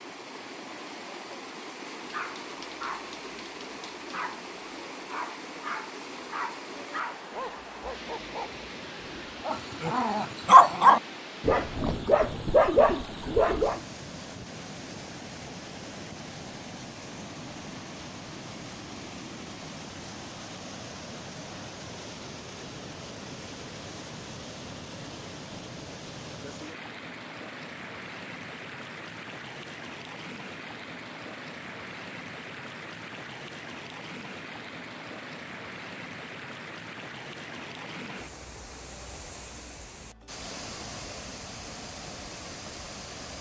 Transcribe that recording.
(no speech)